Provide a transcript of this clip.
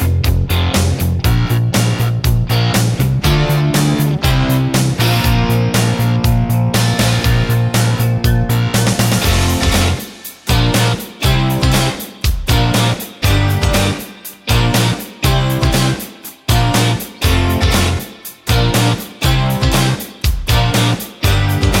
(no speech)